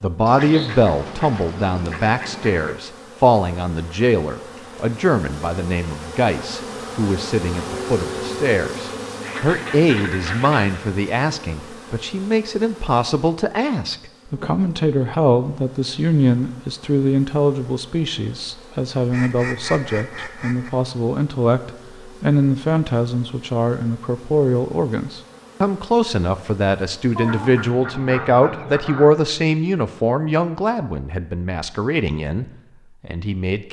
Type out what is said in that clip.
The body of Bell tumbled down the back stairs, falling on the jailer, a German by the name of Geiss, who was sitting at the foot of the stairs. Her aid is mine for the asking, but she makes it impossible to ask. The commentator held that this union is through the intelligible species, as having a double subject, in the possible intellect, and in the phantasms which are in the corporeal organs. Come close enough for that astute individual to make out that he wore the same uniform young Gladwin had been masquerading in, and he made